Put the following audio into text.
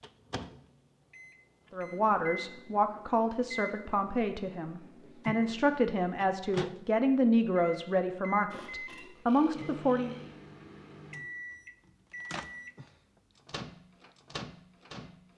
of waters, Walker called his servant Pompey to him, and instructed him as to getting the negroes ready for market. Amongst the 40